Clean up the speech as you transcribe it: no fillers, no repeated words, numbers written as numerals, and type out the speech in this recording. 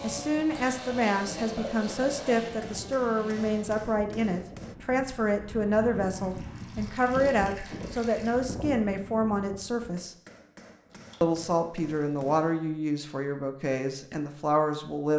As soon as the mass has become so stiff that the stirrer remains upright in it, transfer it to another vessel and cover it up so that no skin may form on its surface. A little saltpeter in the water you use for your bouquets, and the flowers will live